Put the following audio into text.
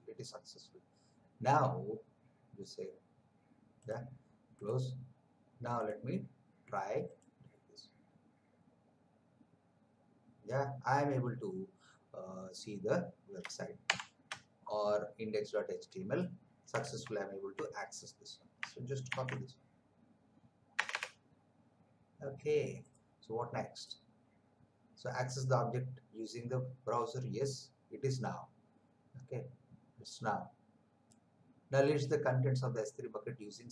it is successful. Now you say, yeah, close. Now let me try like this. Yeah, I am able to see the website or index.html successfully. I am able to access this one. So just copy this one. Okay, so what next? So access the object using the browser. Yes, it is now. Okay, it's now. Now list the contents of the S3 bucket using